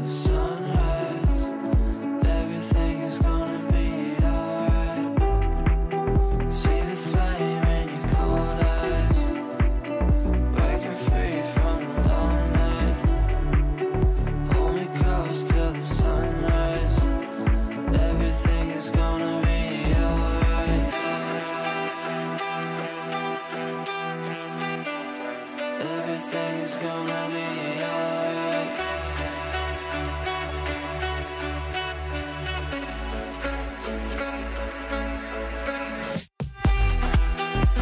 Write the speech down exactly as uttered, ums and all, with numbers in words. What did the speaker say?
sunrise, everything is gonna be alright. See the flame in your cold eyes, breaking free from the long night. Hold me close till the sunrise, everything is gonna be alright. Everything is gonna be alright.